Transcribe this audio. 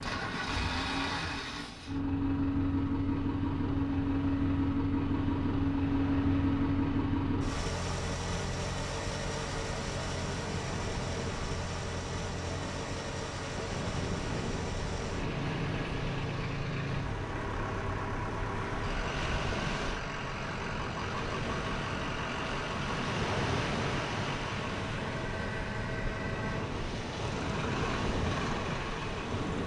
(no speech)